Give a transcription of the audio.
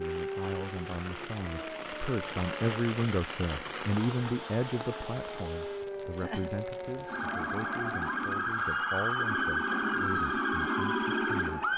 aisles and on the sides, perched on every windowsill, and even the edge of the platform, the representatives of the workers and soldiers of all Russia waited in anxious silence.